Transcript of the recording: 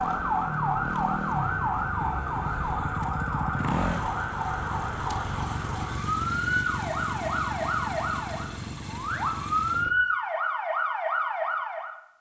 (no speech)